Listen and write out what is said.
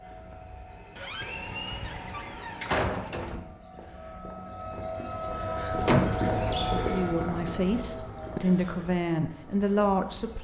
View of my face in the caravan and the large supply